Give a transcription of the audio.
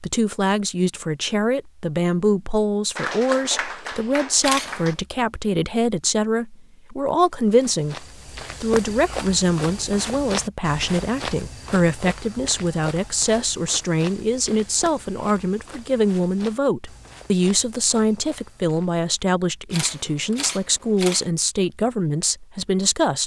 the 2 flags used for a chariot, the bamboo poles for oars, the red sack for a decapitated head, etc., were all convincing, through a direct resemblance as well as the passionate acting. Her effectiveness without excess or strain is in itself an argument for giving woman the vote. The use of the scientific film by established institutions like schools and state governments has been discussed.